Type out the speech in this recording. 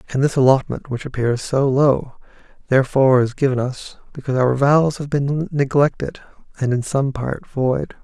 And this allotment, which appears so low, therefore is given us, because our vows have been neglected, and in some part void.